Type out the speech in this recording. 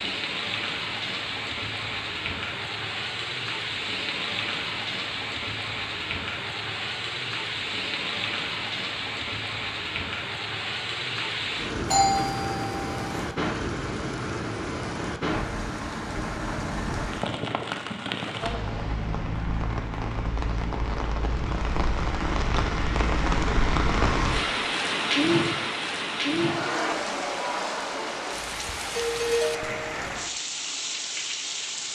(no speech)